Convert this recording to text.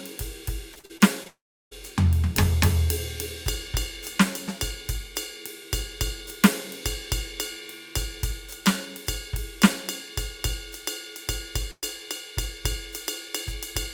(no speech)